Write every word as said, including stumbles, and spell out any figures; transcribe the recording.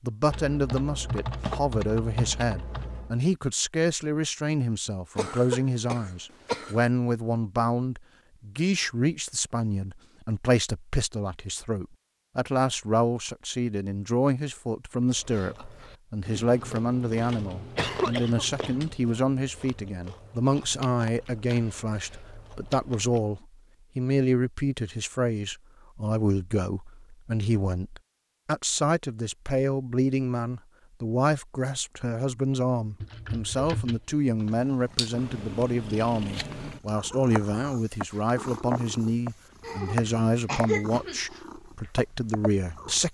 The butt end of the musket hovered over his head, and he could scarcely restrain himself from closing his eyes, when, with one bound, Guiche reached the Spaniard and placed a pistol at his throat. At last Raoul succeeded in drawing his foot from the stirrup and his leg from under the animal, and in a second he was on his feet again. The monk's eye again flashed, but that was all. He merely repeated his phrase, "I will go," and he went. At sight of this pale, bleeding man, the wife grasped her husband's arm. Himself and the two young men represented the body of the army, whilst Olivain, with his rifle upon his knee and his eyes upon the watch, protected the rear.